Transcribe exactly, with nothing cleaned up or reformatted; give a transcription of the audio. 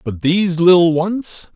But these little ones?